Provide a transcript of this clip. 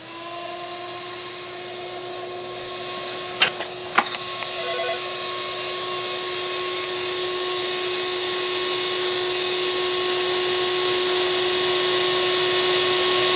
(no speech)